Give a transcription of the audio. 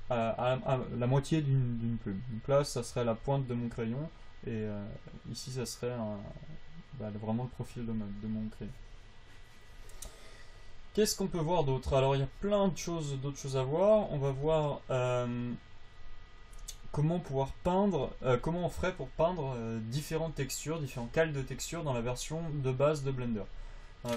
à la moitié d'une plume. Donc là, ça serait la pointe de mon crayon, et ici, ça serait vraiment le profil de mon crayon. Qu'est-ce qu'on peut voir d'autre? Alors, il y a plein d'autres choses à voir. On va voir comment pouvoir peindre, comment on ferait pour peindre différentes textures, différents cales de textures dans la version de base de Blender.